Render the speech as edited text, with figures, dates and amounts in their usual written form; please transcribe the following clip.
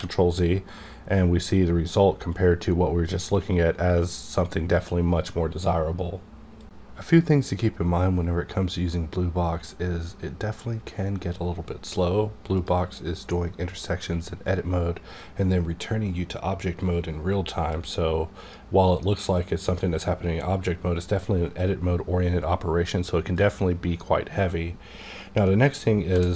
Control Z, and we see the result compared to what we were just looking at as something definitely much more desirable. A few things to keep in mind whenever it comes to using Blue Box is it definitely can get a little bit slow. Blue Box is doing intersections in edit mode and then returning you to object mode in real time. So while it looks like it's something that's happening in object mode, it's definitely an edit mode oriented operation, so it can definitely be quite heavy. Now the next thing is